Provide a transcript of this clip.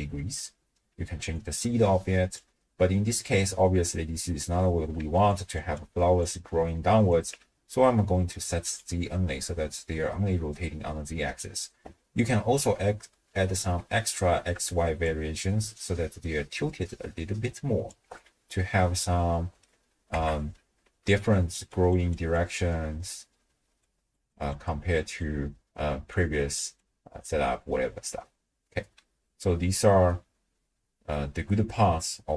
degrees. You can change the seed of it. But in this case, obviously, this is not what we want to have flowers growing downwards. So I'm going to set Z only so that they are only rotating on the Z-axis. You can also add some extra XY variations so that they are tilted a little bit more to have some different growing directions compared to previous setup, whatever stuff. Okay, so these are the good parts of